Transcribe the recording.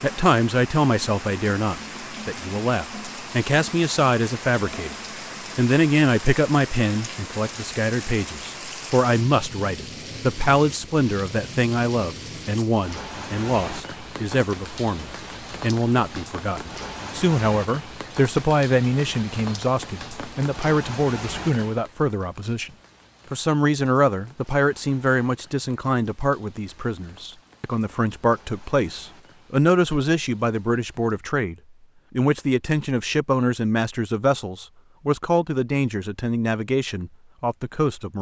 At times I tell myself I dare not, that you will laugh, and cast me aside as a fabricator. And then again I pick up my pen and collect the scattered pages, for I must write it. The pallid splendor of that thing I loved, and won, and lost, is ever before me, and will not be forgotten. Soon, however, their supply of ammunition became exhausted, and the pirates boarded the schooner without further opposition. For some reason or other, the pirates seemed very much disinclined to part with these prisoners. When the French bark took place, a notice was issued by the British Board of Trade, in which the attention of ship owners and masters of vessels was called to the dangers attending navigation off the coast of